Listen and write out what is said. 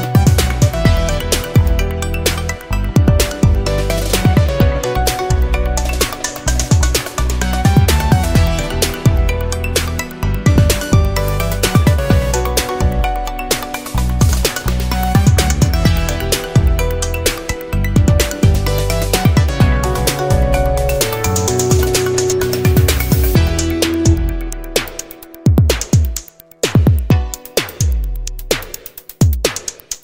(no speech)